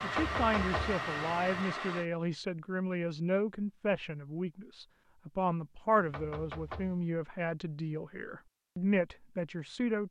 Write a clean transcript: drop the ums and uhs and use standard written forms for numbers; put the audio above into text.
"Did you find yourself alive, Mr. Dale," he said grimly, "is no confession of weakness upon the part of those with whom you have had to deal here. Admit that your pseudo